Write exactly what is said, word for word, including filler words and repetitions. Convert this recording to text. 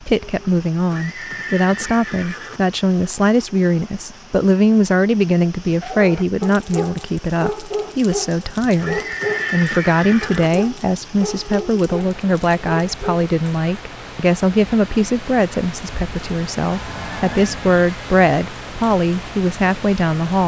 Kit kept moving on, without stopping, without showing the slightest weariness, but Levine was already beginning to be afraid he would not be able to keep it up. He was so tired. "And you forgot him today?" asked Missus Pepper, with a look in her black eyes Polly didn't like. "I guess I'll give him a piece of bread," said Missus Pepper to herself. At this word, bread, Polly, who was halfway down the hall,